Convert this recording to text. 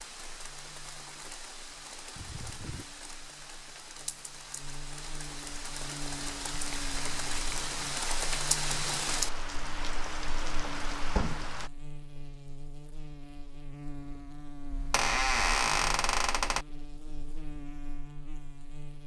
(no speech)